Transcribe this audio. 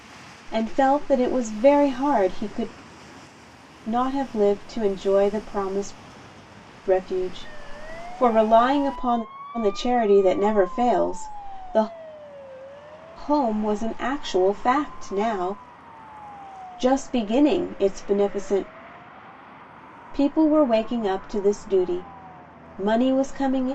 and felt that it was very hard he could not have lived to enjoy the promised refuge, for relying upon the charity that never fails, the home was an actual fact now, just beginning its beneficent. People were waking up to this duty. Money was coming